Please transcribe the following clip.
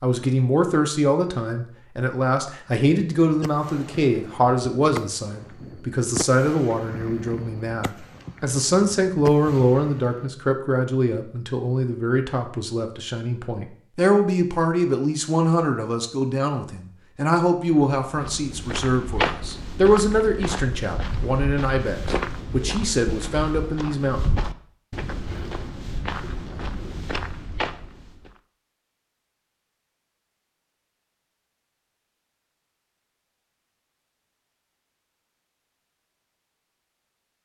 I was getting more thirsty all the time, and at last I hated to go to the mouth of the cave, hot as it was inside, because the sight of the water nearly drove me mad. As the sun sank lower and lower and the darkness crept gradually up until only the very top was left a shining point. There will be a party of at least 100 of us go down with him, and I hope you will have front seats reserved for us. There was another eastern chap, wanted an ibex, which he said was found up in these mountains.